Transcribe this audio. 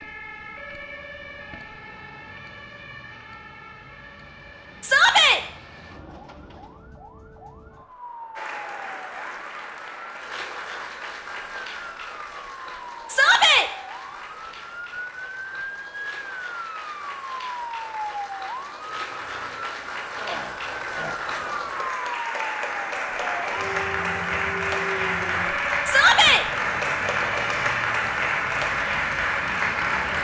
Stop it! Stop it!